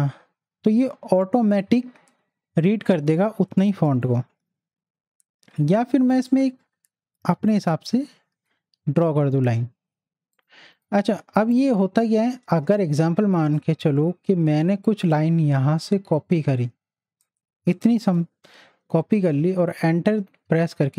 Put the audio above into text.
तो ये automatic read कर देगा उतना ही फॉन्ट को, या फिर मैं इसमें एक अपने हिसाब से ड्रॉ कर दूँ लाइन। अच्छा, अब ये होता क्या है, अगर एग्जांपल मान के चलो कि मैंने कुछ लाइन यहाँ से कॉपी करी, इतनी कॉपी कर ली और एंटर प्रेस करके